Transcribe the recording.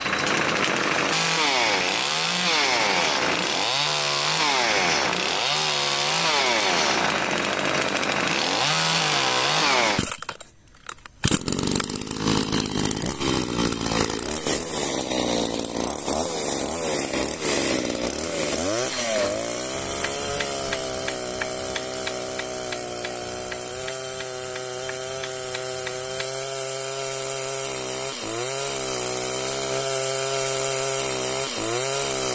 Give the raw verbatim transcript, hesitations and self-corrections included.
(no speech)